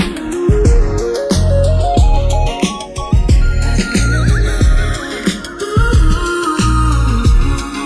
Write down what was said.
(no speech)